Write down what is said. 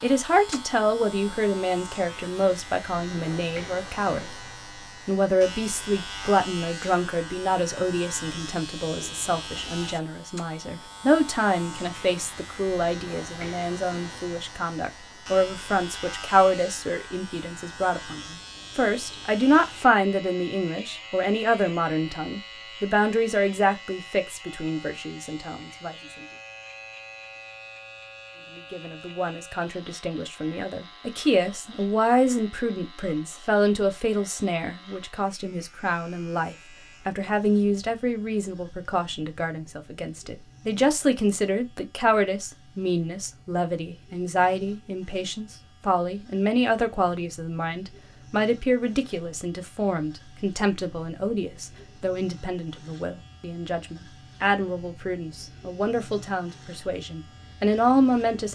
It is hard to tell whether you hurt a man's character most by calling him a knave or a coward, and whether a beastly glutton or drunkard be not as odious and contemptible as a selfish, ungenerous miser. No time can efface the cruel ideas of a man's own foolish conduct, or of affronts which cowardice or impudence has brought upon him. First, I do not find that in the English, or any other modern tongue, the boundaries are exactly fixed between virtues and talents, vices and deeds, given of the one as contradistinguished from the other. Achaeus, a wise and prudent prince, fell into a fatal snare, which cost him his crown and life, after having used every reasonable precaution to guard himself against it. They justly considered that cowardice, meanness, levity, anxiety, impatience, folly, and many other qualities of the mind might appear ridiculous and deformed, contemptible and odious, though independent of the will, and judgment. Admirable prudence, a wonderful talent of persuasion, and in all momentous